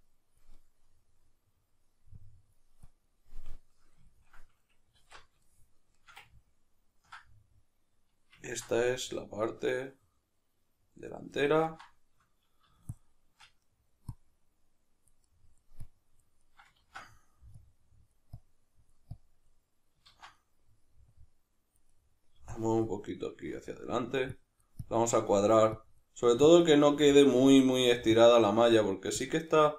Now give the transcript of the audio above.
Esta es la parte delantera. Muevo un poquito aquí hacia adelante. Vamos a cuadrar. Sobre todo que no quede muy estirada la malla, porque sí que está